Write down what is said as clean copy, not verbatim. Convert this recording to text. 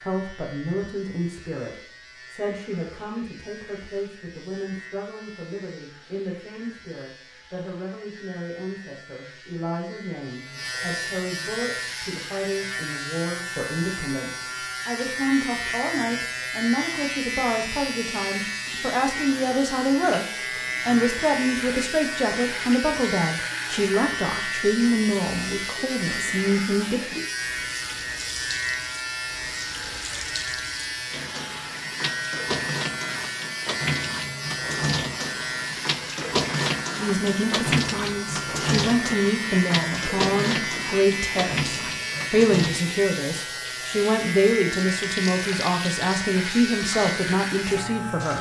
health but militant in spirit, said she had come to take her place with the women struggling for liberty in the same spirit that her revolutionary ancestor, Eliza Jane, had carried bullets to the fighters in the war for independence. I was handcuffed all night and manacled to the bars part of the time for asking the others how they were, and was threatened with a straitjacket and a buckle bag. She left off treating the norm with coldness and indifference. These magnificent garments, she went to meet the norm upon great terrace. Failing to secure this, she went daily to Mr. Tumulty's office asking if he himself would not intercede for her.